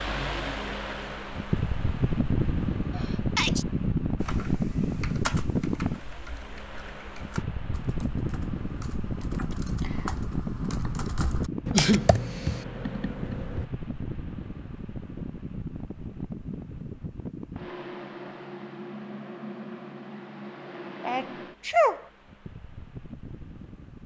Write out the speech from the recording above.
Achoo!